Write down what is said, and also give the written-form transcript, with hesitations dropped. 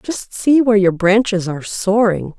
Just see where your branches are soaring.